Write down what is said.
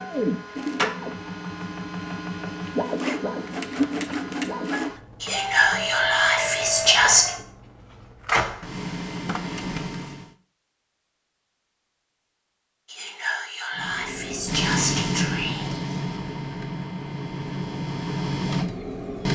You know your life is just a dream.